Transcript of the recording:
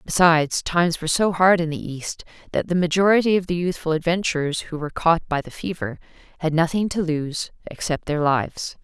Besides, times were so hard in the East that the majority of the youthful adventurers who were caught by the fever had nothing to lose except their lives.